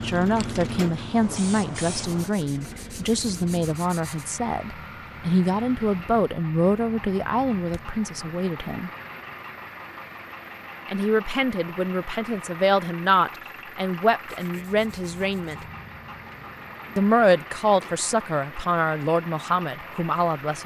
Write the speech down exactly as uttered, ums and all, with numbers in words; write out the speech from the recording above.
Sure enough, there came a handsome knight dressed in green, just as the maid of honor had said, and he got into a boat and rowed over to the island where the princess awaited him. And he repented when repentance availed him not, and wept and rent his raiment. The Murid called for succor upon our Lord Mohammed, whom Allah bless.